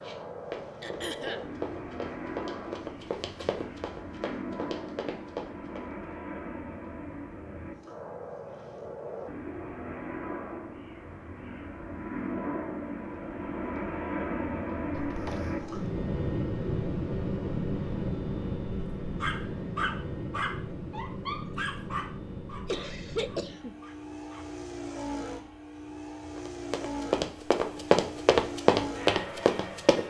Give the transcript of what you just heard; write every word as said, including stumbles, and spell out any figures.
(no speech)